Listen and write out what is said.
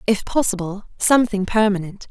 If possible, something permanent.